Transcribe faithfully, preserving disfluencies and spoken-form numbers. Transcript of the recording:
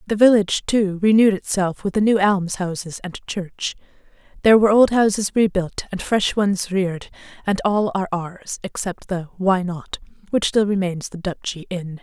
The village, too, renewed itself with the new almshouses and church. There were old houses rebuilt and fresh ones reared, and all are ours, except the Why Not, which still remains the Duchy Inn.